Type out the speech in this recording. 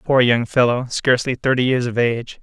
Poor young fellow, scarcely 30 years of age,